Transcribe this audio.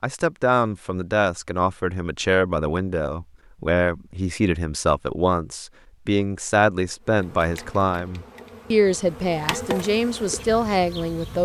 I stepped down from the desk and offered him a chair by the window, where he seated himself at once, being sadly spent by his climb. Years had passed, and James was still haggling with those